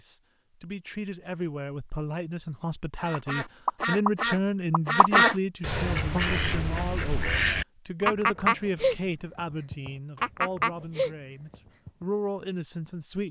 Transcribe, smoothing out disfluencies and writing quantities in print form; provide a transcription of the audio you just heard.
expects to be treated everywhere with politeness and hospitality, and in return invidiously to fungus them all over, to go to the country of Kate of Aberdeen, of Auld Robin Gray, its rural innocence and sweetness,